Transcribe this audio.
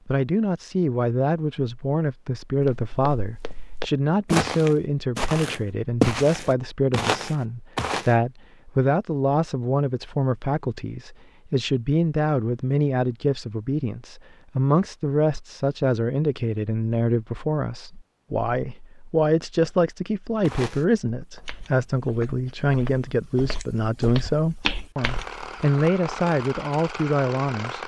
But I do not see why that which was born of the Spirit of the Father should not be so interpenetrated and possessed by the Spirit of the Son, that, without the loss of one of its former faculties, it should be endowed with many added gifts of obedience, amongst the rest such as are indicated in the narrative before us. Why, it's just like sticky flypaper, isn't it? Asked Uncle Wiggily, trying again to get loose, but not doing so. And laid aside with all futile honors,